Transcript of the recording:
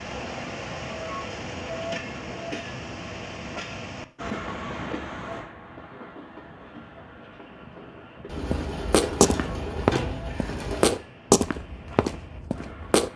(no speech)